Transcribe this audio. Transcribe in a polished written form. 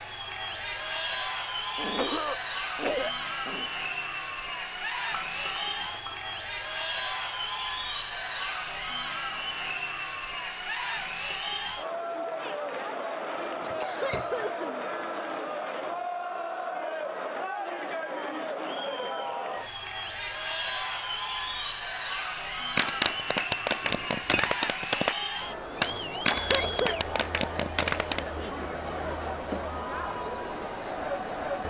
(no speech)